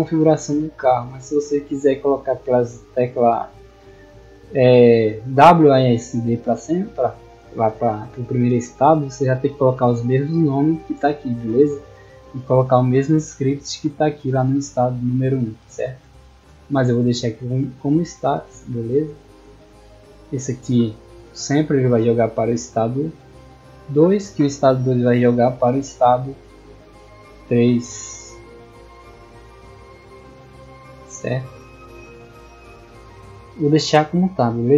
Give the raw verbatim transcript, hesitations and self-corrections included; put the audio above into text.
configuração do carro, mas se você quiser colocar aquelas teclas é, W A S D para sempre, pra, lá para o primeiro estado, você já tem que colocar os mesmos nomes que está aqui, beleza? E colocar o mesmo script que está aqui lá no estado número um, certo? Mas eu vou deixar aqui como, como status, beleza? Esse aqui sempre ele vai jogar para o estado dois, que o estado dois vai jogar para o estado três, certo? Vou deixar como tá, beleza?